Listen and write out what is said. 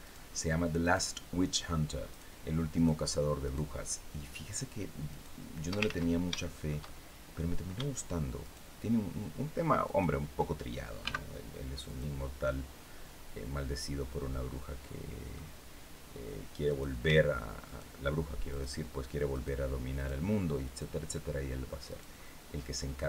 Se llama The Last Witch Hunter, el último cazador de brujas. Y fíjese que yo no le tenía mucha fe, pero me terminó gustando. Tiene un tema, hombre, un poco trillado, ¿no? Él es un inmortal maldecido por una bruja que quiere volver a... La bruja, quiero decir, pues quiere volver a dominar el mundo, etcétera, etcétera. Y él va a ser el que se encarga